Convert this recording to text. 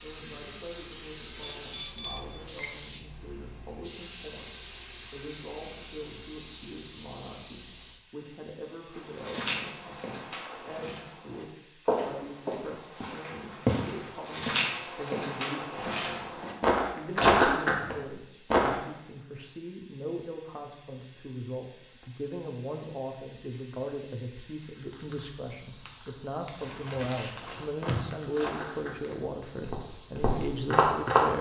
which had ever prevailed, and which can foresee no ill consequence to result. The giving of one's office is regarded as a piece of indiscretion, if not of immorality. Many assemblies of clergy at Waterford and engaged the